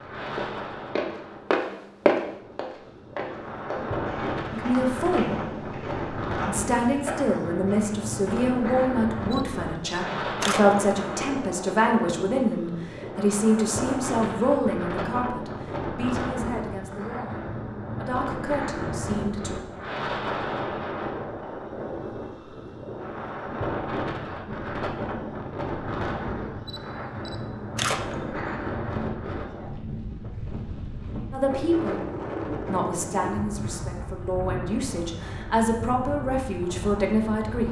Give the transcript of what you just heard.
We are full, and standing still in the midst of severe walnut wood furniture, he felt such a tempest of anguish within him that he seemed to see himself rolling on the carpet, beating his head against the wall. A dark curtain seemed to... Other people, notwithstanding his respect for law and usage, as a proper refuge for dignified grief.